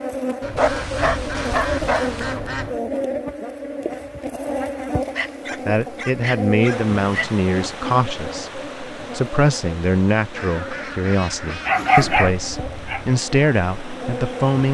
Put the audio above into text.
that it had made the mountaineers cautious, suppressing their natural curiosity. His place, and stared out at the foaming